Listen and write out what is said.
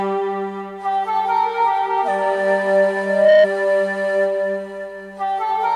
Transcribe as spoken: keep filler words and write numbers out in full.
(no speech)